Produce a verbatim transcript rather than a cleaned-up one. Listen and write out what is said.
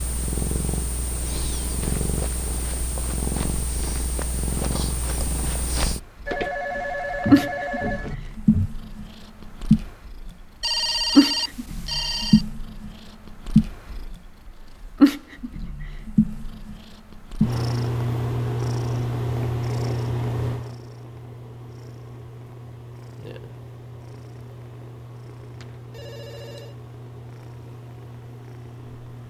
(no speech)